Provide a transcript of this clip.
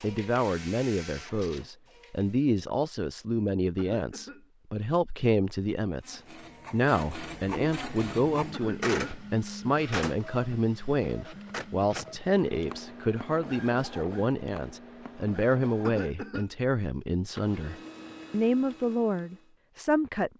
They devoured many of their foes, and these also slew many of the ants. But help came to the emmets. Now an ant would go up to an ape and smite him and cut him in twain, whilst 10 apes could hardly master one ant, and bear him away and tear him in sunder. Name of the Lord. Some cut